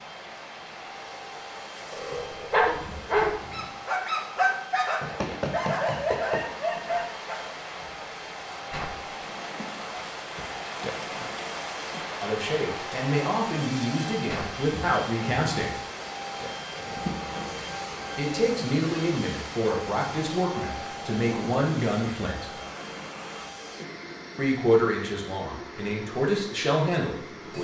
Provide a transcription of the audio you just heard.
Out of shape and may often be used again without recasting. It takes nearly a minute for a practiced workman to make one gun flint. 3/4 inches long in a tortoise shell handle